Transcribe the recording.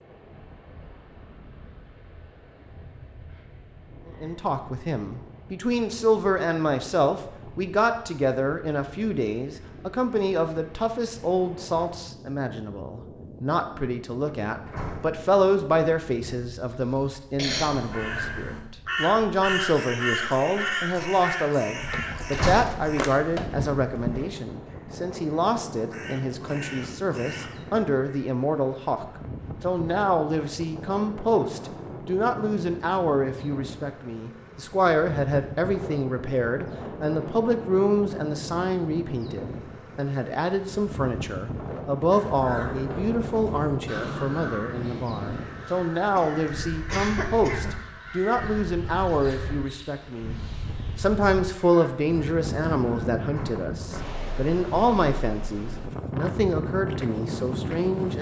and talk with him. Between Silver and myself, we got together in a few days a company of the toughest old salts imaginable, not pretty to look at, but fellows by their faces of the most indomitable spirit. Long John Silver he is called, and has lost a leg, but that I regarded as a recommendation, since he lost it in his country's service under the immortal Hawk. So now, Livesey, come post. Do not lose an hour if you respect me. The squire had had everything repaired, and the public rooms and the sign repainted, and had added some furniture, above all a beautiful armchair for mother in the bar. So now, Livesey, come post. Do not lose an hour if you respect me. Sometimes full of dangerous animals that hunted us, but in all my fancies nothing occurred to me so strange